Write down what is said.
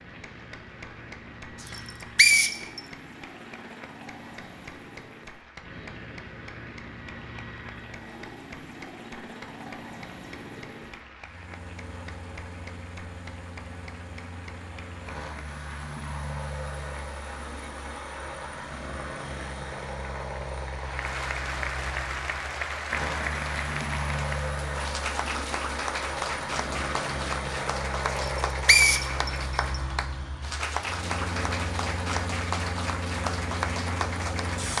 (no speech)